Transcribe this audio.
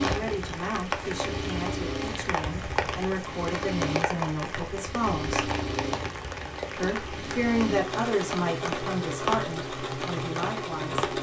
Ready to map, he shook hands with each name and recorded the names in a notebook as follows. Earth, fearing that others might become disheartened and do likewise,